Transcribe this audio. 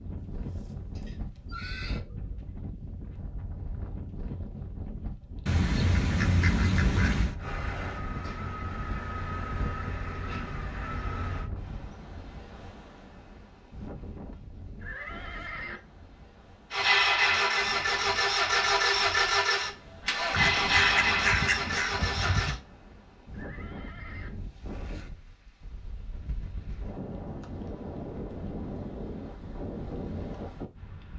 (no speech)